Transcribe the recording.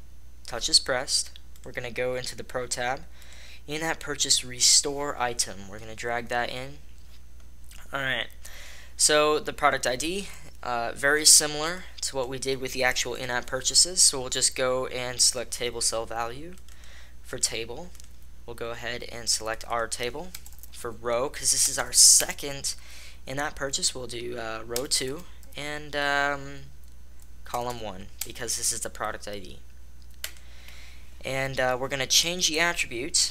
touch is pressed. We're going to go into the Pro tab. In that purchase, restore item. We're going to drag that in. Alright, so the product ID, very similar to what we did with the actual in-app purchases. So we'll just go and select table cell value for table. We'll go ahead and select our table. For row, because this is our second in-app purchase, we'll do row 2 and column 1 because this is the product ID. And we're going to change the attributes